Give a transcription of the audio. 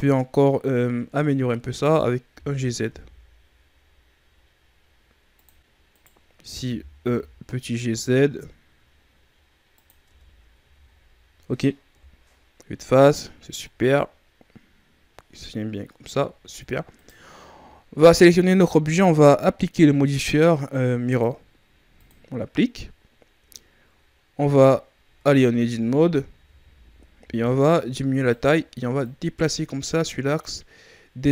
peux encore améliorer un peu ça avec un GZ. Ici, petit GZ. Ok. Vue de face, c'est super. Il se tient bien comme ça, super. On va sélectionner notre objet, on va appliquer le modifieur mirror. On l'applique. On va aller en edit mode. Et on va diminuer la taille et on va déplacer comme ça sur l'axe